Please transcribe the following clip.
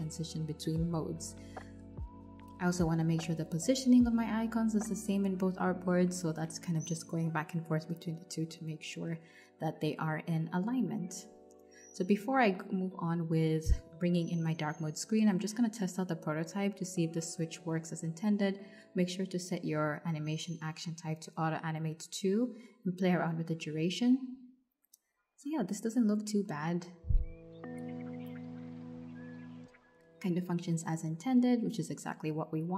transition between modes. I also want to make sure the positioning of my icons is the same in both artboards, so that's kind of just going back and forth between the two to make sure that they are in alignment. So before I move on with bringing in my dark mode screen, I'm just going to test out the prototype to see if the switch works as intended. Make sure to set your animation action type to auto animate to and play around with the duration. So yeah, this doesn't look too bad. Kind of functions as intended, which is exactly what we want.